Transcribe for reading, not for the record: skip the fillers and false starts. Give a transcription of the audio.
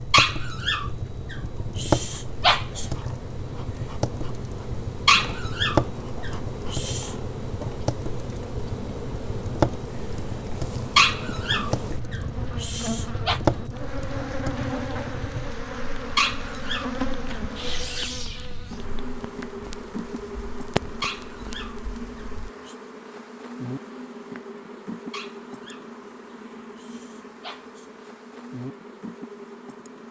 (no speech)